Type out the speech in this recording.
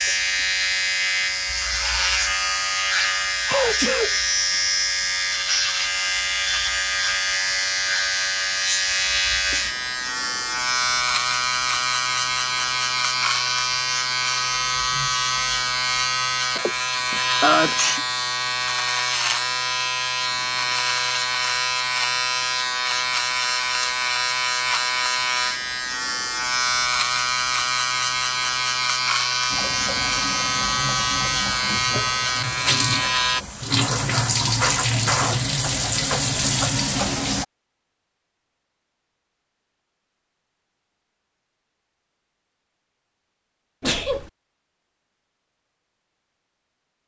(no speech)